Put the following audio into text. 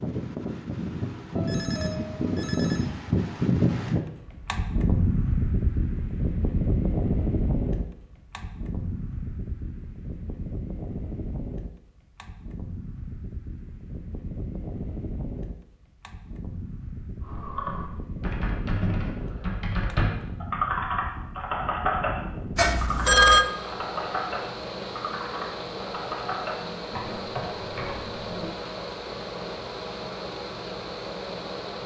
(no speech)